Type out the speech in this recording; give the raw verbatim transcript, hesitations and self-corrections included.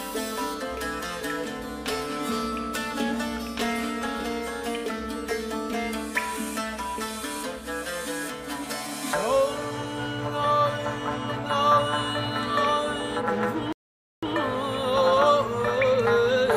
(no speech)